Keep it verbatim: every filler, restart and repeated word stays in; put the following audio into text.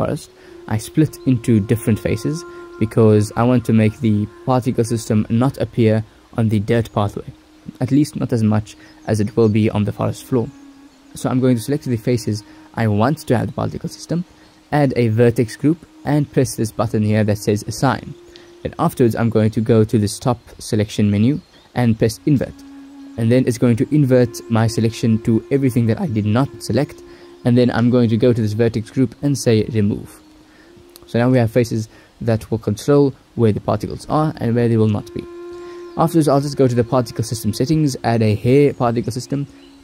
first. I split into different faces because I want to make the particle system not appear on the dirt pathway, at least not as much as it will be on the forest floor. So I'm going to select the faces I want to have the particle system, add a vertex group, and press this button here that says assign. And afterwards I'm going to go to this top selection menu and press invert, and then it's going to invert my selection to everything that I did not select, and then I'm going to go to this vertex group and say remove. So now we have faces that will control where the particles are and where they will not be. Afterwards I'll just go to the particle system settings, add a hair particle system,